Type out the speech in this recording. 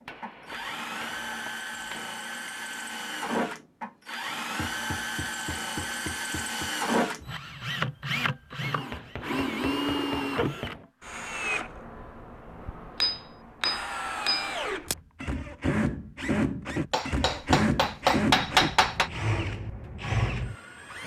(no speech)